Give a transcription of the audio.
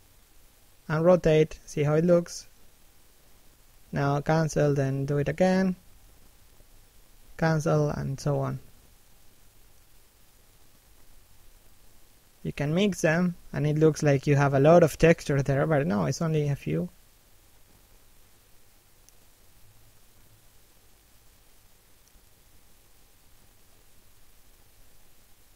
and rotate, see how it looks. Now cancel, then do it again, cancel, and so on. You can mix them and it looks like you have a lot of texture there, but no, it's only a few.